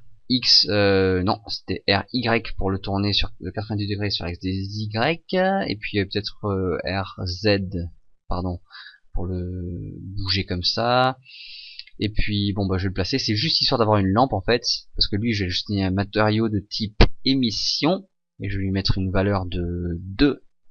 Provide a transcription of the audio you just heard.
X, non, c'était RY pour le tourner sur le 90 degrés sur l'axe des Y, et puis peut-être RZ, pardon, pour le bouger comme ça. Et puis bon bah je vais le placer, c'est juste histoire d'avoir une lampe en fait, parce que lui je vais juste un matériau de type émission, et je vais lui mettre une valeur de 2